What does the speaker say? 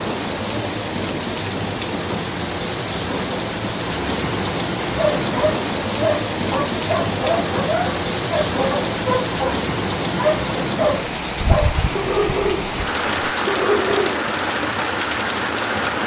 (no speech)